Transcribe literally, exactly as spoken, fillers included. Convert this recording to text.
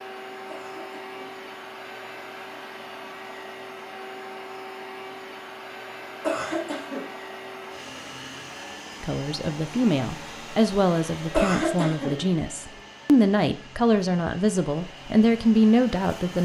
Colors of the female, as well as of the parent form of the genus. In the night, colors are not visible, and there can be no doubt that the